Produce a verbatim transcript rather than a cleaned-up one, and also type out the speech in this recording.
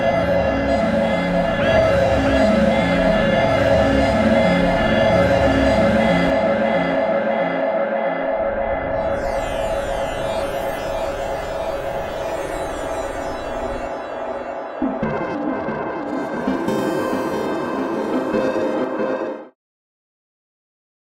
(no speech)